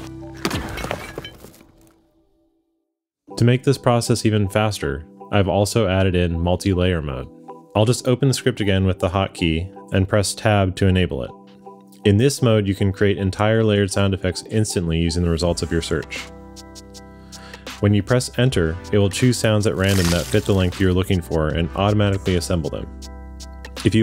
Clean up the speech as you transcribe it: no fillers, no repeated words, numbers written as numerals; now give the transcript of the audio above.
To make this process even faster, I've also added in multi-layer mode. I'll just open the script again with the hotkey and press Tab to enable it. In this mode, you can create entire layered sound effects instantly using the results of your search. When you press Enter, it will choose sounds at random that fit the length you're looking for and automatically assemble them.